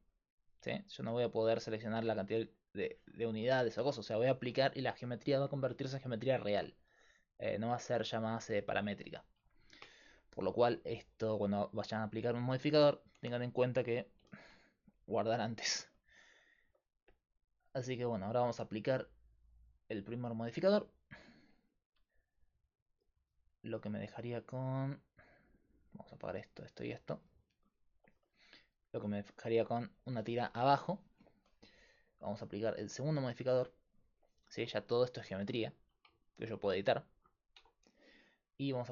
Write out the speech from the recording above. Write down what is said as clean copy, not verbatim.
¿sí? Yo no voy a poder seleccionar la cantidad de unidades o cosas. O sea, voy a aplicar y la geometría va a convertirse en geometría real. No va a ser ya más paramétrica. Por lo cual, esto cuando vayan a aplicar un modificador, tengan en cuenta que guardar antes. Así que bueno, ahora vamos a aplicar el primer modificador. Lo que me dejaría con... Vamos a apagar esto, esto y esto. Lo que me dejaría con una tira abajo. Vamos a aplicar el segundo modificador. ¿Sí? Ya todo esto es geometría que yo puedo editar. Y vamos a